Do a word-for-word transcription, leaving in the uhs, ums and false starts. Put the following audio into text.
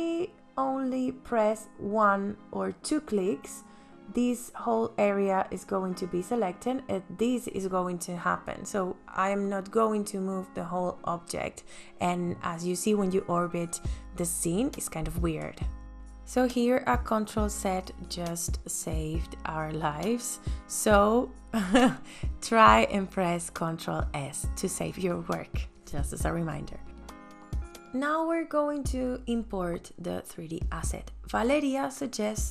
only press one or two clicks, this whole area is going to be selected and this is going to happen. So I'm not going to move the whole object, and as you see when you orbit the scene, it's kind of weird. So here a Control Z just saved our lives. So try and press Control S to save your work, just as a reminder. Now we're going to import the three D asset. Valeria suggests